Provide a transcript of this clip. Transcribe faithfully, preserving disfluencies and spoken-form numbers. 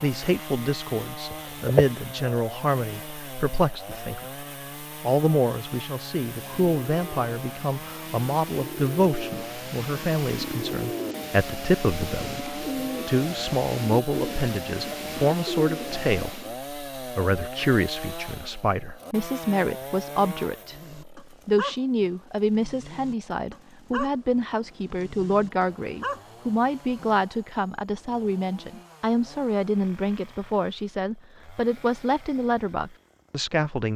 These hateful discords, amid the general harmony, perplexed the thinker. All the more as we shall see the cruel vampire become a model of devotion where her family is concerned. At the tip of the belly, two small mobile appendages form a sort of tail, a rather curious feature in a spider. Missus Merritt was obdurate, though she knew of a Missus Handyside who had been housekeeper to Lord Gargrave, who might be glad to come at the salary mentioned. "I am sorry I didn't bring it before," she said, "but it was left in the letter box." The scaffolding